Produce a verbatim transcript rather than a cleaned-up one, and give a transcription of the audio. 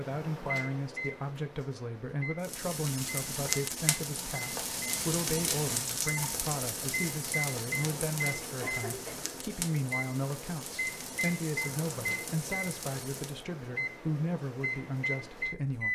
without inquiring as to the object of his labor, and without troubling himself about the extent of his task, would obey orders, bring his product, receive his salary, and would then rest for a time, keeping meanwhile no accounts, envious of nobody, and satisfied with the distributor, who never would be unjust to anyone.